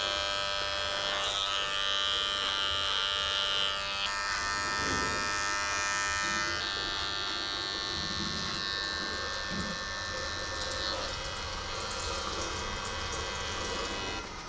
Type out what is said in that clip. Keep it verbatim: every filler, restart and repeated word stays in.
(no speech)